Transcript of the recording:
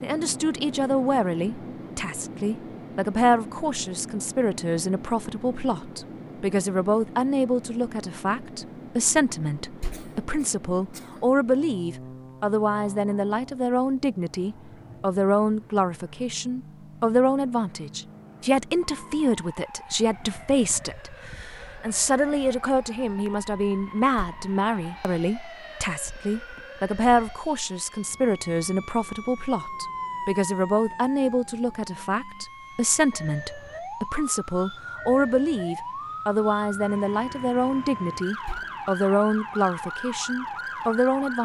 They understood each other warily, tacitly, like a pair of cautious conspirators in a profitable plot, because they were both unable to look at a fact, a sentiment, a principle, or a belief otherwise than in the light of their own dignity, of their own glorification, of their own advantage. She had interfered with it, she had defaced it, and suddenly it occurred to him he must have been mad to marry, warily, tacitly, like a pair of cautious conspirators in a profitable plot, because they were both unable to look at a fact, a sentiment, a principle, or a belief otherwise than in the light of their own dignity, of their own glorification, of their own advantage.